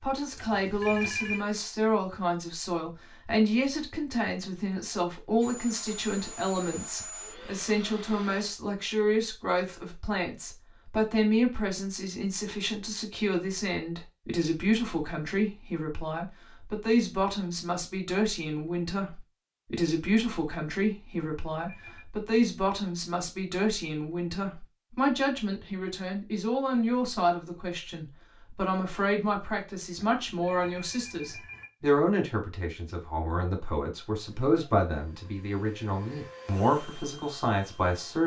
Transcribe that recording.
Potter's clay belongs to the most sterile kinds of soil, and yet it contains within itself all the constituent elements essential to a most luxurious growth of plants, but their mere presence is insufficient to secure this end. "It is a beautiful country," he replied, "but these bottoms must be dirty in winter." "It is a beautiful country," he replied, "but these bottoms must be dirty in winter." "My judgment," he returned, "is all on your side of the question, but I'm afraid my practice is much more on your sister's." Their own interpretations of Homer and the poets were supposed by them to be the original meaning. More for physical science by a